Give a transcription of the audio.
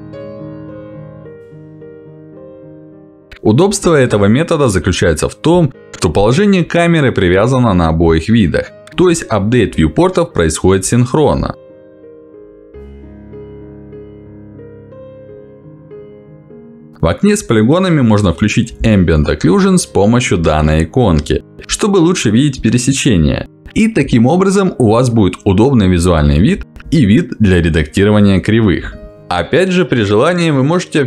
Удобство этого метода заключается в том, что положение камеры привязано на обоих видах. То есть апдейт вьюпортов происходит синхронно. В окне с полигонами можно включить Ambient Occlusion с помощью данной иконки, чтобы лучше видеть пересечения. И таким образом у вас будет удобный визуальный вид и вид для редактирования кривых. Опять же, при желании вы можете